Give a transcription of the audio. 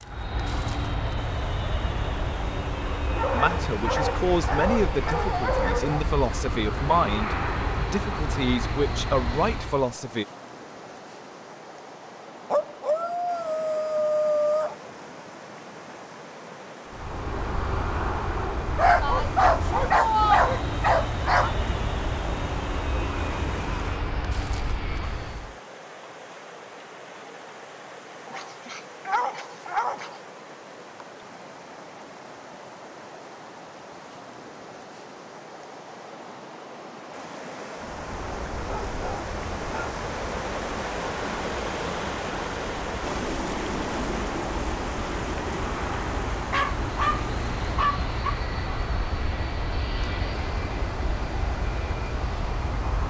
Matter which has caused many of the difficulties in the philosophy of mind, difficulties which a right philosophy